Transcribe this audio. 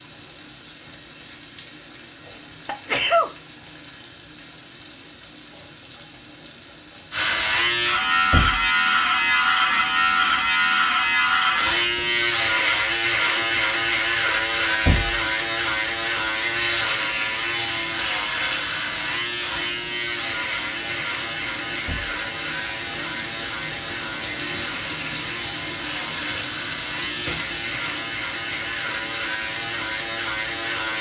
(no speech)